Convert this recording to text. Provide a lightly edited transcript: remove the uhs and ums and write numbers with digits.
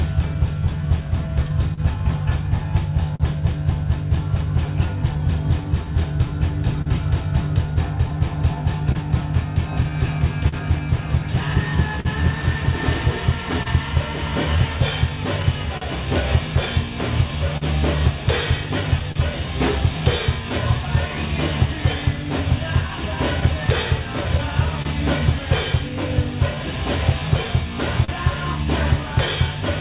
(no speech)